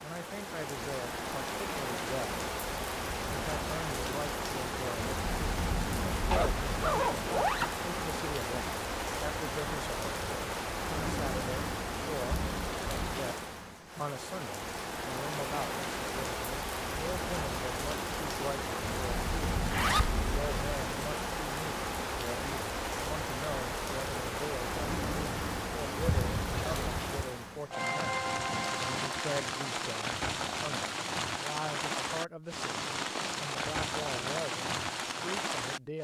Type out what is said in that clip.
And I think I deserve particularly well. In fact, I would like to enjoy it. Into the city of Lake, after business hours, on a Saturday, or, yet, on a Sunday, and roam about the old woman was much too bright for a food. The old man much too neat for a eater. I want to know whether the boy got food, or whether other important matters. Said these days, Sunday, lies at the heart of the city, and the black wall walls, streets of it daily.